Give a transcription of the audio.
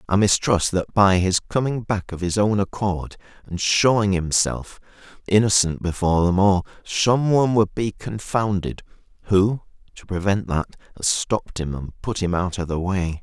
I mistrust that by his coming back of his own accord and showing himself innocent before them all, someone would be confounded, who, to prevent that, has stopped him and put him out of the way.